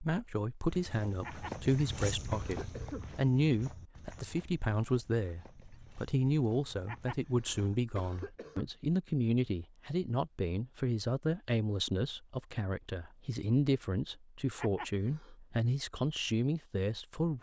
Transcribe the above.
Mountjoy put his hand up to his breast pocket, and knew that the £50 was there, but he knew also that it would soon be gone in the community had it not been for his utter aimlessness of character, his indifference to fortune, and his consuming thirst for